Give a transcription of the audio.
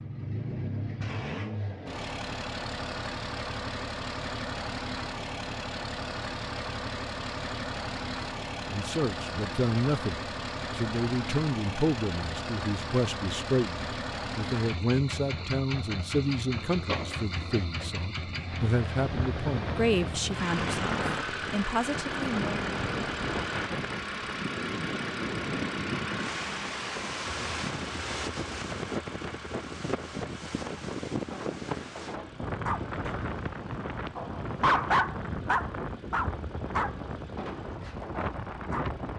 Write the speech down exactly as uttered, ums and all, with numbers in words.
He searched, but found nothing, so they returned and told their master whose quest was straightened, that they had ransacked towns and cities and countries for the thing he sought, but had happened upon it. Grave she found herself, in positively no